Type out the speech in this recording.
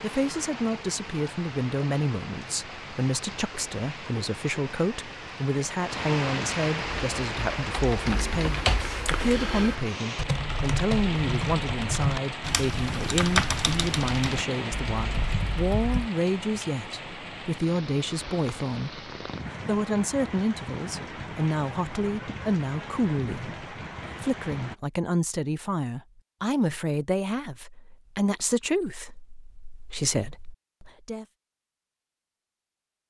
The faces had not disappeared from the window many moments, when Mr. Chuckster, in his official coat, and with his hat hanging on his head, just as it happened to fall from its peg, appeared upon the pavement, and telling him he was wanted inside, bade him go in, and he would mind the shades the while. War rages yet, with the audacious Boythorn, though at uncertain intervals, and now hotly, and now coolly, flickering like an unsteady fire. "I'm afraid they have, and that's the truth," she said. "Deaf